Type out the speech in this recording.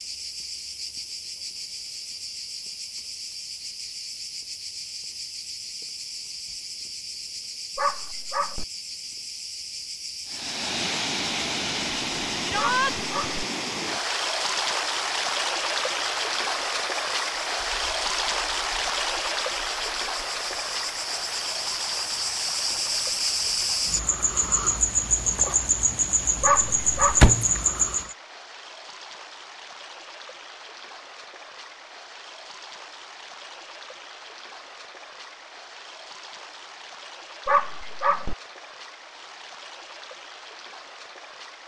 (no speech)